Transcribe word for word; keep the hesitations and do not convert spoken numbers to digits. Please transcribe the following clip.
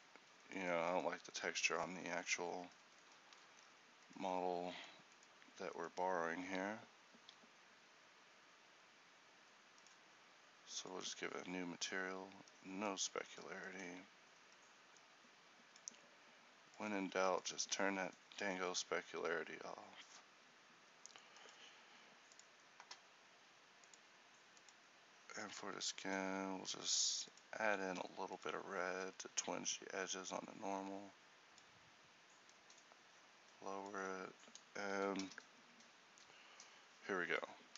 you know, I don't like the texture on the actual model that we're borrowing here. So we'll just give it a new material, no specularity. When in doubt, just turn that dango specularity off. And for the skin, we'll just add in a little bit of red to twinge the edges on the normal. Lower it, and here we go.